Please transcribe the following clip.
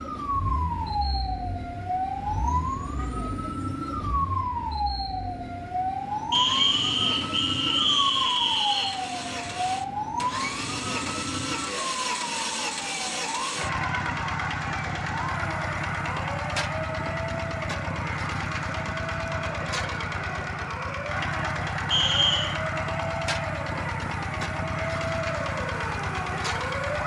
(no speech)